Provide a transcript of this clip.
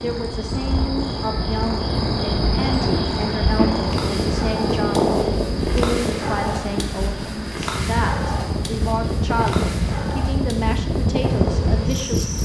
There was the same of young Angie and her elders with the same Johnny, fooled by the same old that, remarked Charlie, giving the mashed potatoes a vicious